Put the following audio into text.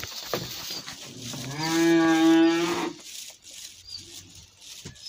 (no speech)